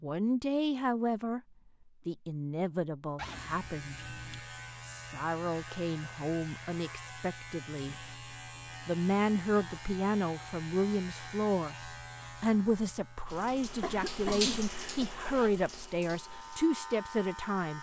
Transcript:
One day, however, the inevitable happened. Cyril came home unexpectedly. The man heard the piano from William's floor, and with a surprised ejaculation he hurried upstairs, 2 steps at a time,